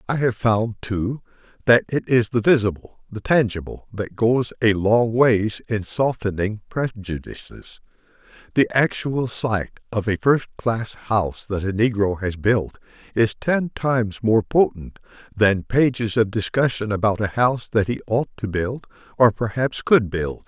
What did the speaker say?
I have found, too, that it is the visible, the tangible, that goes a long ways in softening prejudices. The actual sight of a first-class house that a Negro has built is 10 times more potent than pages of discussion about a house that he ought to build or perhaps could build.